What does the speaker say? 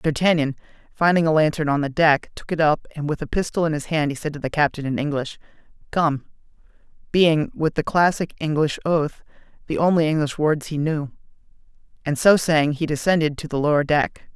D'Artagnan, finding a lantern on the deck, took it up, and with a pistol in his hand he said to the captain in English, "Come," being, with the classic English oath, the only English words he knew. And so saying, he descended to the lower deck.